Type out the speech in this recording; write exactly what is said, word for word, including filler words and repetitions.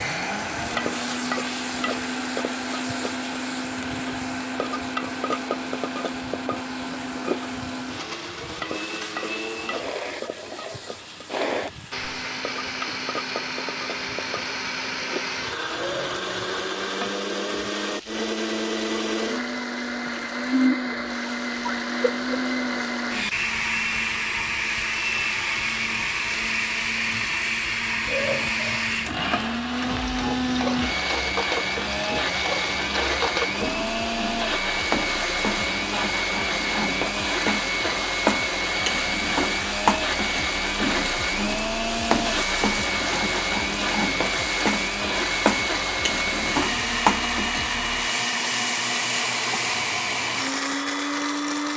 (no speech)